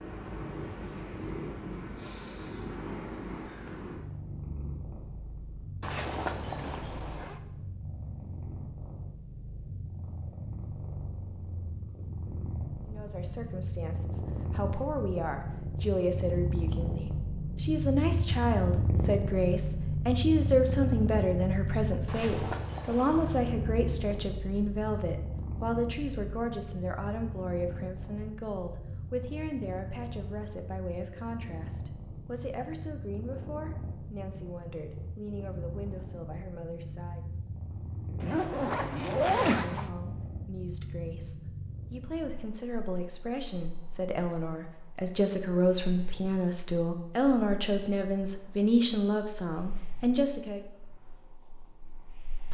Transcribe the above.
He knows our circumstances, how poor we are, Julia said rebukingly. She is a nice child, said Grace, and she deserves something better than her present fate. The lawn looked like a great stretch of green velvet, while the trees were gorgeous in their autumn glory of crimson and gold, with here and there a patch of russet by way of contrast. Was it ever so green before? Nancy wondered, leaning over the windowsill by her mother's side. Mused Grace. You play with considerable expression, said Eleanor, as Jessica rose from the piano stool. Eleanor chose Nevin's Venetian Love Song, and Jessica